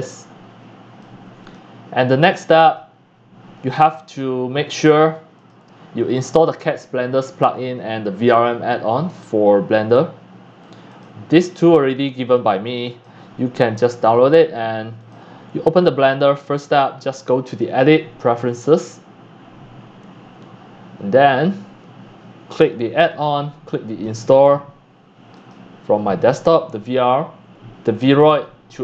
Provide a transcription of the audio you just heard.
And the next step, you have to make sure you install the CATS Blenders plugin and the VRM add-on for Blender. These two already given by me. You can just download it and you open the Blender. First step, just go to the Edit Preferences. And then click the add-on, click the install from my desktop, the VRoid